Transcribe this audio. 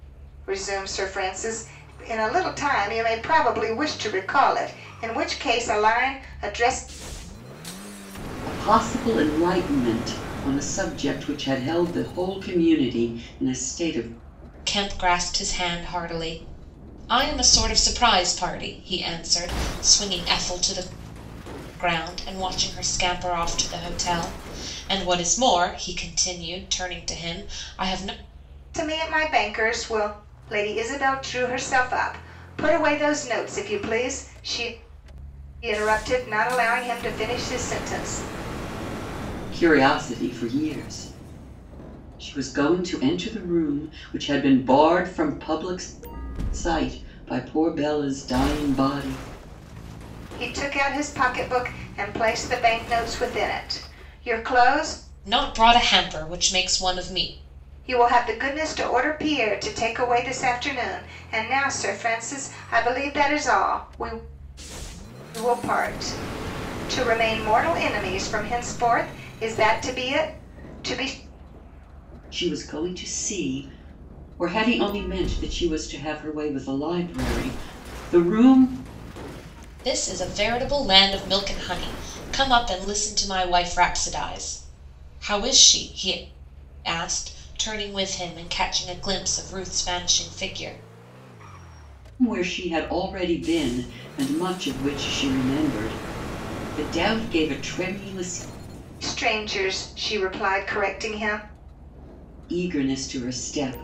resumed Sir Francis, in a little time you may probably wish to recall it, in which case a line addressed a possible enlightenment on a subject which had held the whole community in a state of... Kent grasped his hand heartily. I am a sort of surprise party, he answered, swinging Ethel to the ground and watching her scamper off to the hotel. And what is more, he continued, turning to him, I have no... To me at my banker's will... Lady Isabel drew herself up. Put away those notes, if you please, she interrupted, not allowing him to finish his sentence. Curiosity for years. She was going to enter the room which had been barred from public sight by poor Bella's dying body. He took out his pocketbook and placed the banknotes within it. Your clothes? Not brought a hamper, which makes one of me. You will have the goodness to order Pierre to take away this afternoon. And now, Sir Francis, I believe that is all. We will part. To remain mortal enemies from henceforth, is that to be it? To be... She was going to see, or had he only meant that she was to have her way with the library, the room... This is a veritable land of milk and honey. Come up and listen to my wife rhapsodize. How is she? He asked, turning with him and catching a glimpse of Ruth's vanishing figure. Where she had already been, and much of which she remembered. The doubt gave a tremulous... Strangers, she replied, correcting him. Eagerness to her step.